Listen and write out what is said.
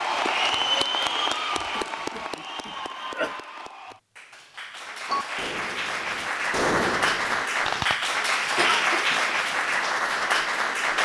(no speech)